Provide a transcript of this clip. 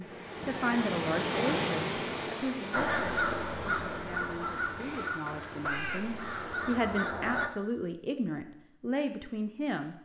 To find that a large glacier appears vertically, notwithstanding his previous knowledge of the mountains, he had been absolutely ignorant, lay between him